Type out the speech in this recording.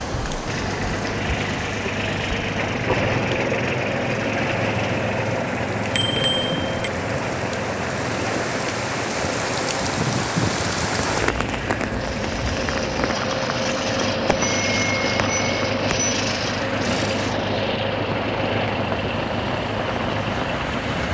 (no speech)